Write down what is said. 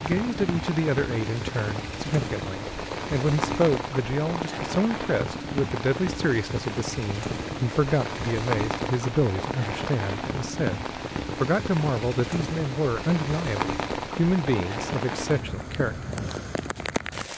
Gary looked at each of the other 8 in turn, significantly, and when he spoke, the geologist was so impressed with the deadly seriousness of the scene, he forgot to be amazed at his ability to understand what was said, forgot to marvel that these men were, undeniably, human beings of exceptional character.